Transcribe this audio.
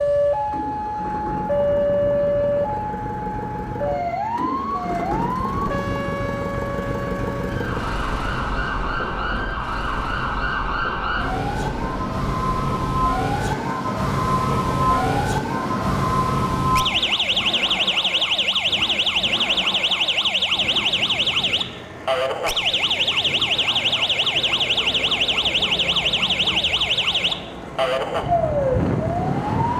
Alerta.